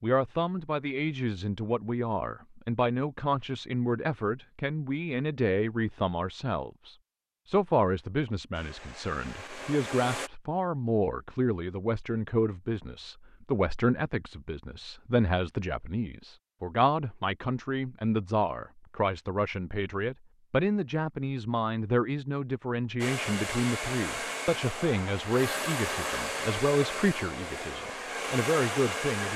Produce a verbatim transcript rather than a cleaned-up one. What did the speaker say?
We are thumbed by the ages into what we are, and by no conscious inward effort can we in a day re-thumb ourselves. So far as the businessman is concerned, he has grasped far more clearly the Western code of business, the Western ethics of business, than has the Japanese. "For God, my country, and the Tsar," cries the Russian patriot. But in the Japanese mind there is no differentiation between the three, such a thing as race egotism as well as creature egotism, and a very good thing it is.